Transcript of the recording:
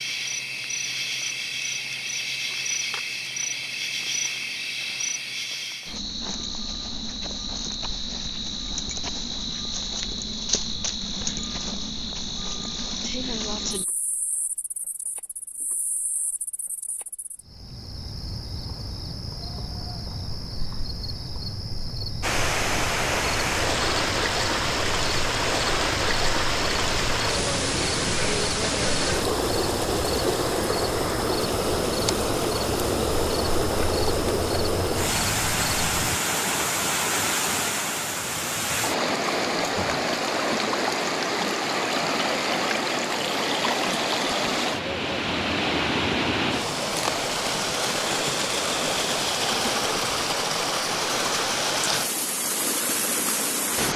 Taking lots of